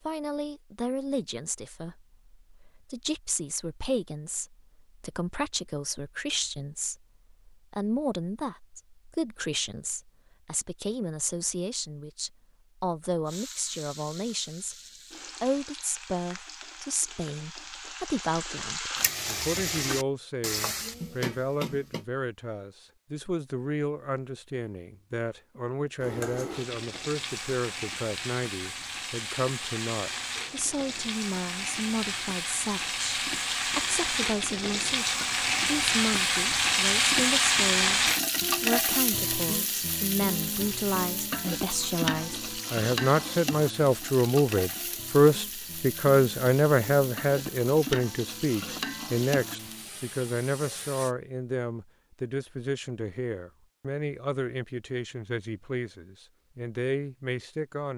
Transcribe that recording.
Finally, their religions differ. The Gypsies were pagans, the Comprachicos were Christians, and more than that, good Christians, as became an association which, although a mixture of all nations, owed its birth to Spain, a devout land. According to the old saying, Praevalebit veritas, this was the real understanding that, on which I had acted on the first appearance of Track 90, had come to naught. The solitary man is a modified savage, accepted by civilization. These monkeys, raised in the stone, were a counterpart to men brutalized and bestialized. I have not set myself to remove it, first because I never have had an opening to speak, and next because I never saw in them the disposition to hear. Many other imputations as he pleases, and they may stick on